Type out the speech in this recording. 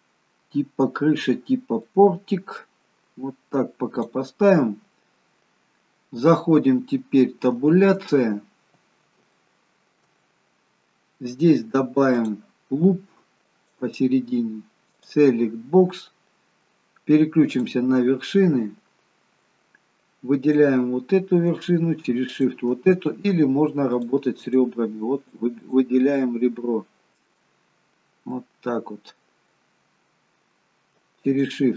типа крыша, типа портик. Вот так пока поставим. Заходим теперь табуляция. Здесь добавим луп посередине. Select Box. Переключимся на вершины. Выделяем вот эту вершину, через Shift вот эту. Или можно работать с ребрами. Вот выделяем ребро. Вот так вот. Через Shift